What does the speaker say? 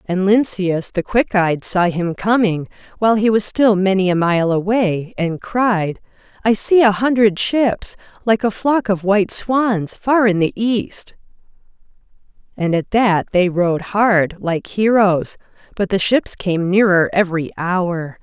And Lynceus the quick-eyed saw him coming, while he was still many a mile away, and cried, "I see 100 ships, like a flock of white swans, far in the east." And at that they rowed hard, like heroes, but the ships came nearer every hour,